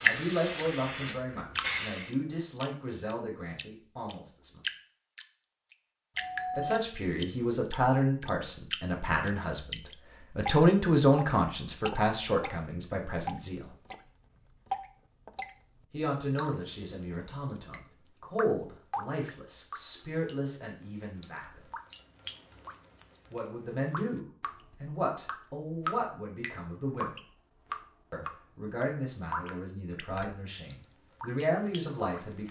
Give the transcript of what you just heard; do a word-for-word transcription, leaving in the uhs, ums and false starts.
I do like Lord Lufkin very much, and I do dislike Griselda Grantley almost as much. At such period, he was a pattern parson and a pattern husband, atoning to his own conscience for past shortcomings by present zeal. He ought to know that she is a mere automaton, cold, lifeless, spiritless, and even vapid. What would the men do? And what, oh, what would become of the women? Regarding this matter, there was neither pride nor shame. The realities of life had become